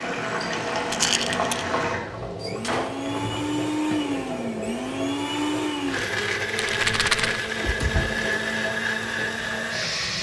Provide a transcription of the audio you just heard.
(no speech)